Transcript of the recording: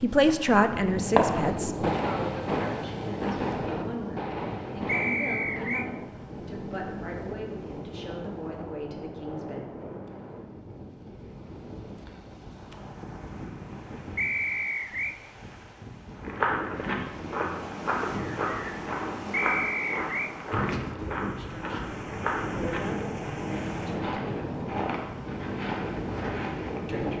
He placed Trot and her 6 pets took Button right away with him to show the boy the way to the king's bed.